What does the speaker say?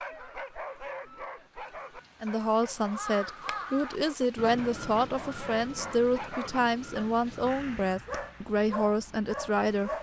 And the hall son said, "Good is it when the thought of a friend stirreth betimes in one's own breast. The grey horse and its rider